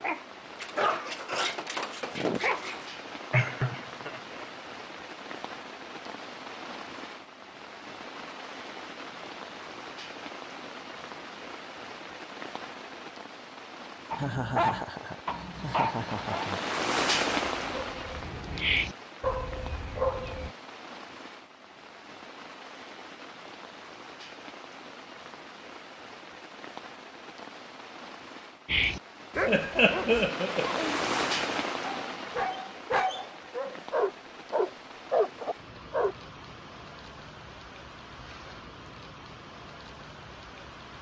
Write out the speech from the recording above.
(no speech)